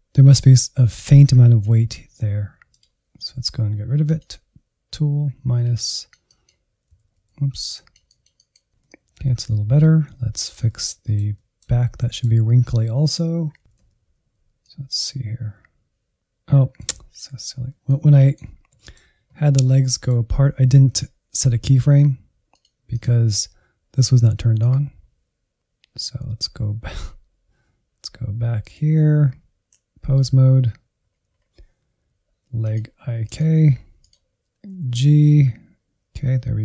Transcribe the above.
There must be a faint amount of weight there. So let's go and get rid of it. Tool minus, oops. Okay, it's a little better. Let's fix the back. That should be wrinkly also. So let's see here. Oh, so silly. When I had the legs go apart, I didn't set a keyframe because this was not turned on. So let's go back. Let's go back here. Pose mode. Leg IK. G. Okay, there we go.